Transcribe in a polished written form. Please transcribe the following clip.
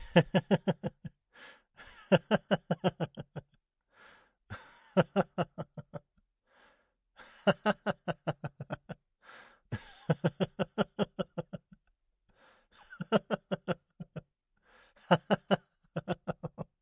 (no speech)